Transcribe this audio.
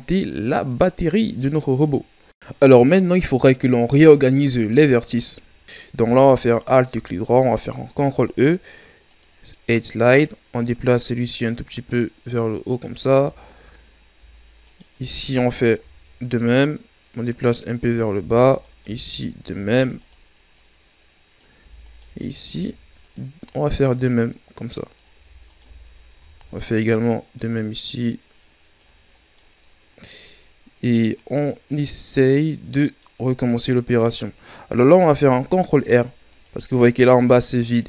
la batterie de notre robot. Alors maintenant, il faudrait que l'on réorganise les vertices. Donc là, on va faire Alt et clic droit, on va faire un CTRL E, Edge Slide, on déplace celui-ci un tout petit peu vers le haut comme ça. Ici, on fait de même, on déplace un peu vers le bas, ici de même. Ici, on va faire de même comme ça. On va faire également de même ici. Et on essaye de recommencer l'opération. Alors là, on va faire un CTRL R. Parce que vous voyez que là en bas, c'est vide.